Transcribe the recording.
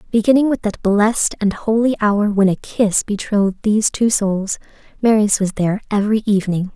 beginning with that blessed and holy hour when a kiss betrothed these two souls. Marius was there every evening,